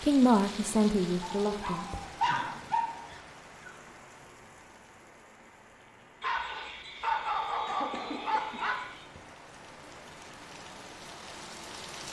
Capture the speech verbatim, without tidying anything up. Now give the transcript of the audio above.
King Mark assented with reluctance.